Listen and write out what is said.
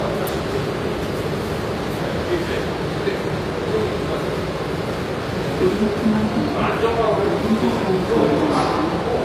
(no speech)